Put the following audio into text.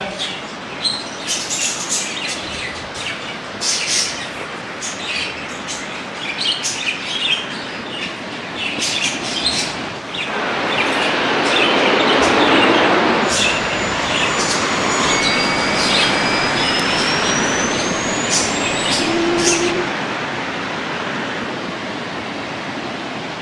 (no speech)